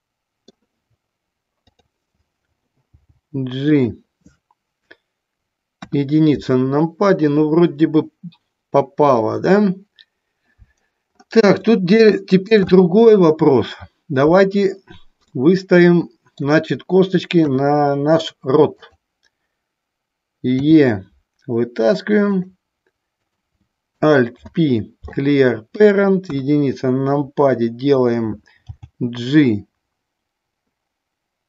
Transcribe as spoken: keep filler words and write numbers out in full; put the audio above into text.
G. Единица на нампаде, ну вроде бы попало, да? Так, тут теперь другой вопрос. Давайте выставим, значит, косточки на наш рот. Е вытаскиваем. Alt-P Clear Parent. Единица на нампаде делаем G.